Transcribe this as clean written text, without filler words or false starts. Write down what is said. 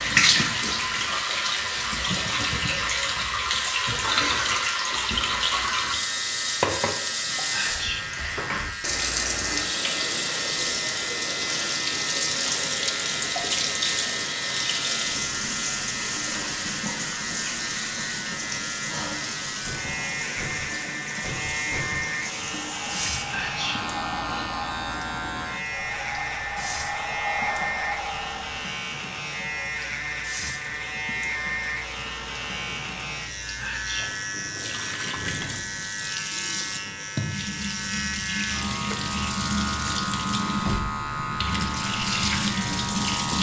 (no speech)